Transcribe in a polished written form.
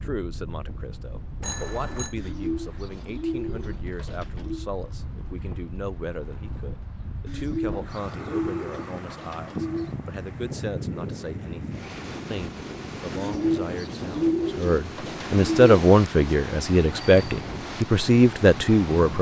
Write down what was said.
"True," said Monte Cristo, "but what would be the use of living 1800 years after Lucullus if we can do no better than he could?" The two Cavalcanti opened their enormous eyes, but had the good sense not to say anything. At length the long-desired sound was heard, and instead of one figure, as he had expected, he perceived that two were approaching.